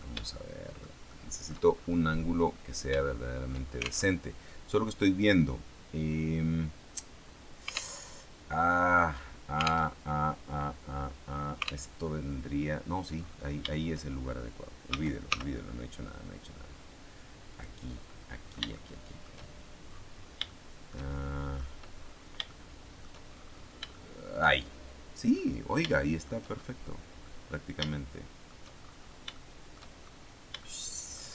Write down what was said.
Vamos a ver, necesito un ángulo que sea verdaderamente decente. Solo que estoy viendo. Esto vendría... No, sí, ahí es el lugar adecuado. Olvídelo, no he hecho nada, Aquí. Ahí. Sí, oiga, ahí está perfecto. Prácticamente.